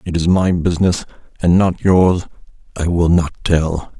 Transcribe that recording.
It is my business and not yours. I will not tell.